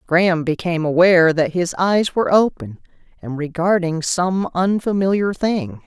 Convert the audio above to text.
Graham became aware that his eyes were open and regarding some unfamiliar thing.